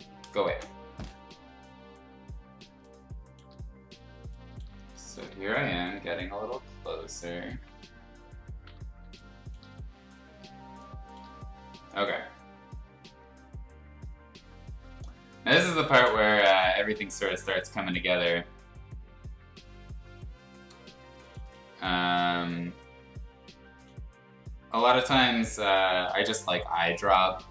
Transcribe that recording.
各位。So here I am, getting a little closer. Okay. Now this is the part where everything sort of starts coming together. A lot of times I just like eye drop